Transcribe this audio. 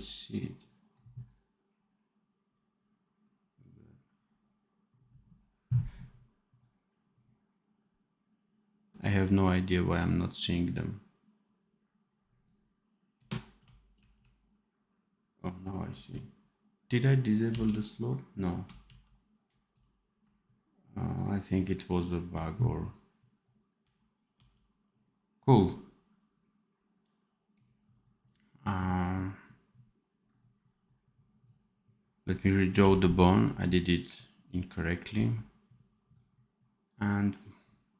sheet. I have no idea why I'm not seeing them. Oh, now I see. Did I disable the slot? No. I think it was a bug or... Cool. Let me redraw the bone. I did it incorrectly. And